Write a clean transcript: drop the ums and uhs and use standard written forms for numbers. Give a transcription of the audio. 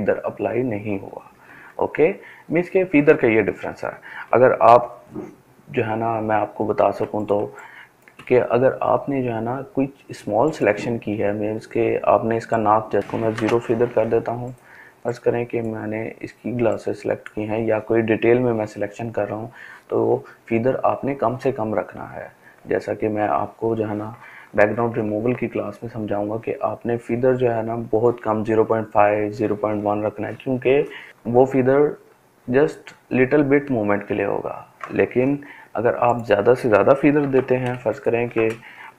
इधर अप्लाई नहीं हुआ। ओके, मीन्स के फीदर का ये डिफरेंस है। अगर आप जो है ना, मैं आपको बता सकूं तो कि अगर आपने जो है ना कोई स्मॉल सिलेक्शन की है, मीन्स के आपने इसका नाप, जैसे मैं 0 फीदर कर देता हूँ, बस करें कि मैंने इसकी ग्लासेस सेलेक्ट की हैं या कोई डिटेल में मैं सिलेक्शन कर रहा हूँ, तो फीदर आपने कम से कम रखना है। जैसा कि मैं आपको जो है ना बैकग्राउंड रिमूवल की क्लास में समझाऊंगा कि आपने फीदर जो है ना बहुत कम 0.5 0.1 रखना है, क्योंकि वो feather just little bit movement के लिए होगा। लेकिन अगर आप ज़्यादा से ज़्यादा फीदर देते हैं, फ़र्ज़ करें कि